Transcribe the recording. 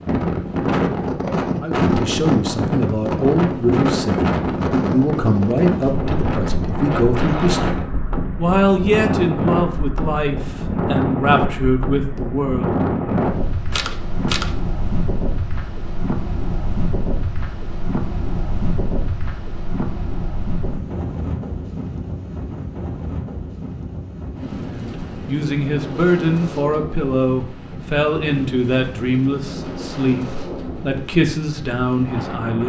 I want to show you something about old River City. We will come right up to the present if we go through history. While yet in love with life and raptured with the world. Using his burden for a pillow, fell into that dreamless sleep that kisses down his eyelids.